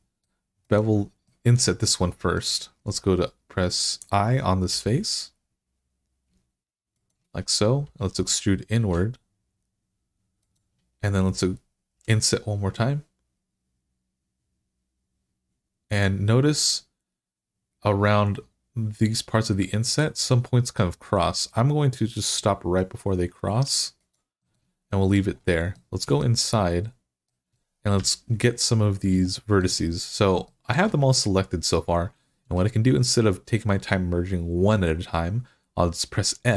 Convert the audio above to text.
bevel inset this one first. Let's go to press I on this face. Like so. Let's extrude inward. And then let's inset one more time. And notice around these parts of the inset, some points kind of cross. I'm going to just stop right before they cross. And we'll leave it there. Let's go inside. And let's get some of these vertices. So I have them all selected so far. And what I can do, instead of taking my time merging one at a time, I'll just press